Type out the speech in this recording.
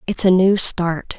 It's a new start.